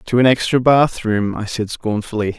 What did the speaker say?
to an extra bathroom, I said scornfully.